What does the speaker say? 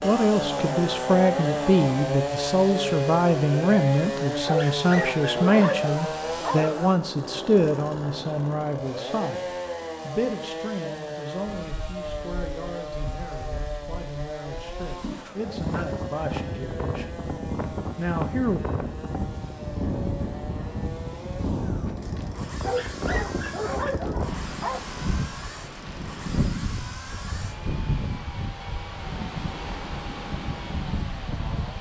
What else could this fragment be but the sole surviving remnant of some sumptuous mansion that once had stood on this unrivaled site? The bit of strand was only a few square yards in area, quite a narrow strip. It's enough, Boshigirich. Now here...